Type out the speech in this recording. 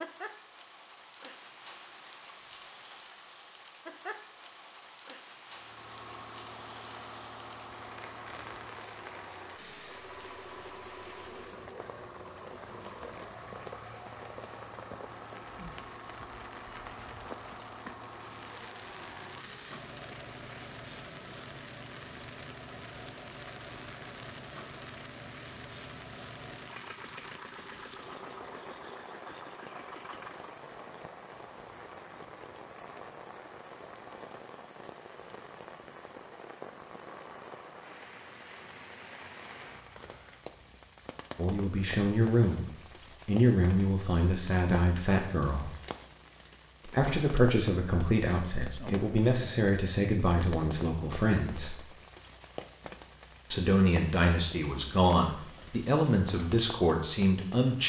You will be shown your room. In your room you will find a sad-eyed fat girl. After the purchase of a complete outfit, it will be necessary to say goodbye to one's local friends. The Macedonian dynasty was gone. The elements of discord seemed unchanged.